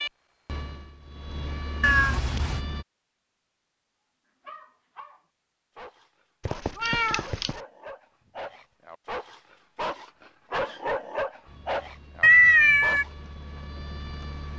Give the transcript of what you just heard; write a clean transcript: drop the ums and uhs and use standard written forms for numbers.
(no speech)